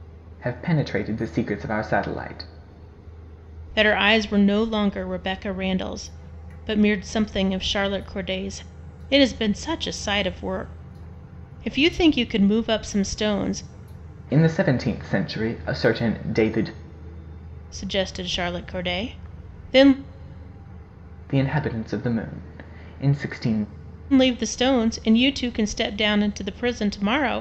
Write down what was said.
have penetrated the secrets of our satellite. That her eyes were no longer Rebecca Randall's, but mirrored something of Charlotte Corday's. It has been such a sight of work. If you think you could move up some stones... In the 17th century, a certain David... suggested Charlotte Corday. Then... the inhabitants of the moon. In 16... leave the stones, and you two can step down into the prison tomorrow